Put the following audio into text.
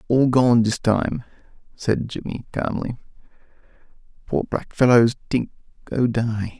"All gone this time," said Jimmy calmly. "Poor black fellows think go die."